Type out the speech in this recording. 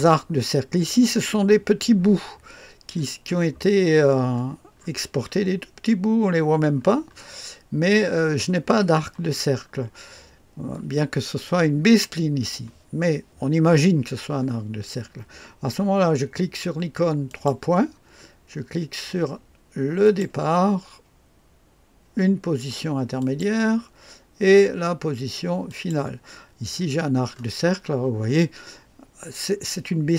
arcs de cercle. Ici, ce sont des petits bouts qui ont été exportés, des tout petits bouts, on ne les voit même pas, mais je n'ai pas d'arc de cercle, bien que ce soit une B-spline ici. Mais on imagine que ce soit un arc de cercle. À ce moment-là, je clique sur l'icône 3 points, je clique sur le départ, une position intermédiaire et la position finale. Ici, j'ai un arc de cercle, alors vous voyez, c'est une B